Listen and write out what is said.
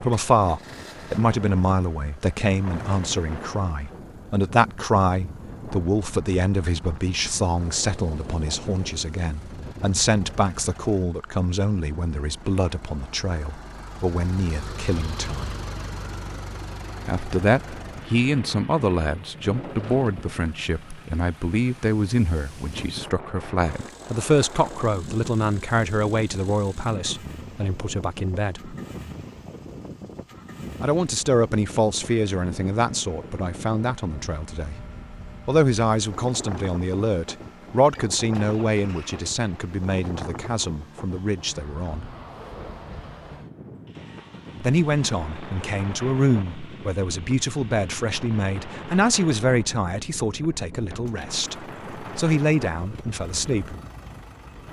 From afar, it might have been a mile away, there came an answering cry, and at that cry, the wolf at the end of his babiche thong settled upon his haunches again, and sent back the call that comes only when there is blood upon the trail, or when near killing time. After that, he and some other lads jumped aboard the French ship, and I believe they was in her when she struck her flag. At the first cockcrow, the little man carried her away to the royal palace, and then put her back in bed. I don't want to stir up any false fears or anything of that sort, but I found that on the trail today. Although his eyes were constantly on the alert, Rod could see no way in which a descent could be made into the chasm from the ridge they were on. Then he went on and came to a room where there was a beautiful bed freshly made, and as he was very tired, he thought he would take a little rest. So he lay down and fell asleep.